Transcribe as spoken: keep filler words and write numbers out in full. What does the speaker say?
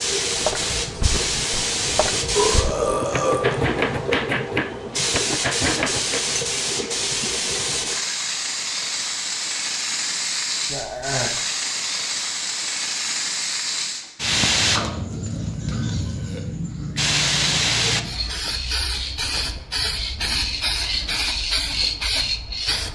(no speech)